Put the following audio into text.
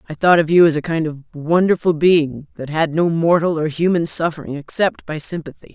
I thought of you as a kind of wonderful being that had no mortal or human suffering except by sympathy.